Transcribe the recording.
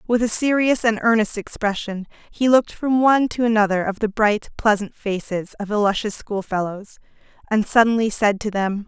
With a serious and earnest expression, he looked from one to another of the bright, pleasant faces of the luscious schoolfellows, and suddenly said to them,